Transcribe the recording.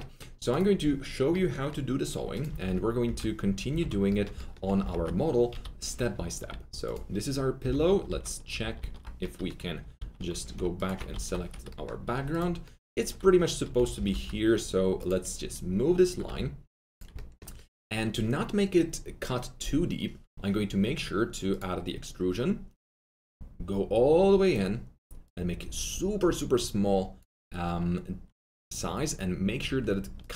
So I'm going to show you how to do the sewing, and we're going to continue doing it on our model step by step. So this is our pillow. Let's check if we can just go back and select our background. It's pretty much supposed to be here, so let's just move this line. And to not make it cut too deep, I'm going to make sure to add the extrusion, go all the way in, and make it super, super small size, and make sure that it